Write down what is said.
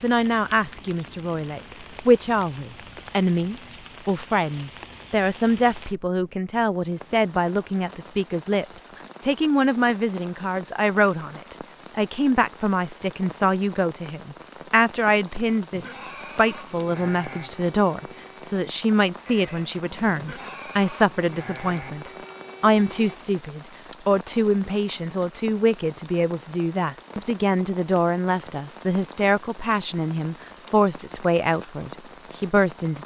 Then I now ask you, Mr. Roylake, which are we? Enemies or friends? There are some deaf people who can tell what is said by looking at the speaker's lips. Taking one of my visiting cards, I wrote on it, "I came back for my stick and saw you go to him," after I had pinned this spiteful little message to the door, so that she might see it when she returned. I suffered a disappointment. I am too stupid, or too impatient, or too wicked to be able to do that. He moved again to the door and left us. The hysterical passion in him forced its way outward. He burst into